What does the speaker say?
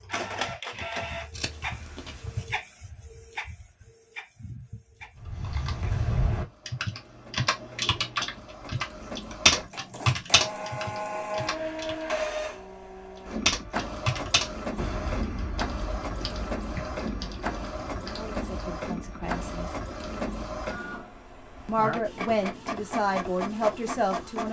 Margaret went to the sideboard and helped herself to one